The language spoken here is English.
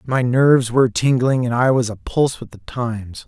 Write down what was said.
My nerves were tingling and I was a pulse with the times.